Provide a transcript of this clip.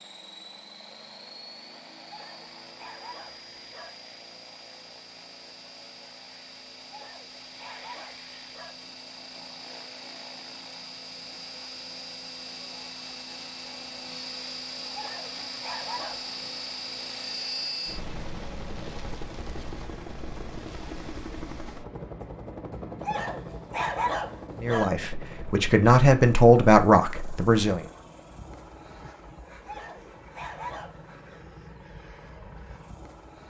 Near life, which could not have been told about Rock, the Brazilian.